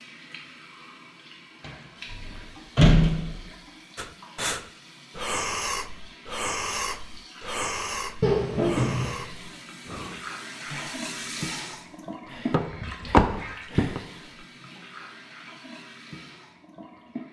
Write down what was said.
(no speech)